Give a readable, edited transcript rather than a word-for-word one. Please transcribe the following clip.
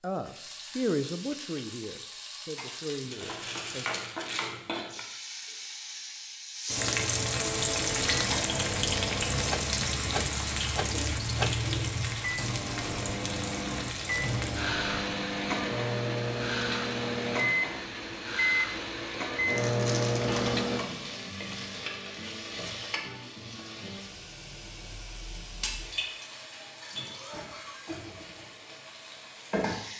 Ah, here is a butchery here, said the three men.